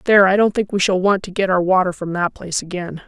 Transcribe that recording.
There, I don't think we shall want to get our water from that place again.